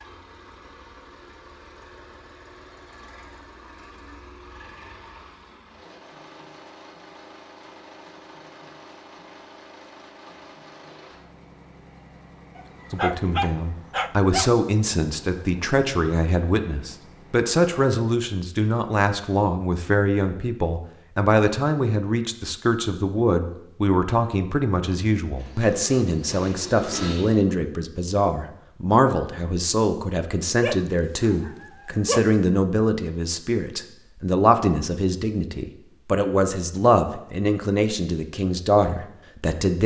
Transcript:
To madame. I was so incensed at the treachery I had witnessed. But such resolutions do not last long with very young people, and by the time we had reached the skirts of the wood, we were talking pretty much as usual. I had seen him selling stuffs in the linen draper's bazaar, marveled how his soul could have consented thereto, considering the nobility of his spirit and the loftiness of his dignity. But it was his love and inclination to the king's daughter that did